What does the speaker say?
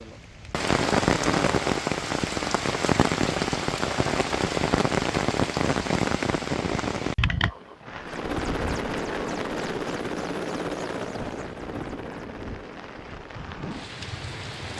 (no speech)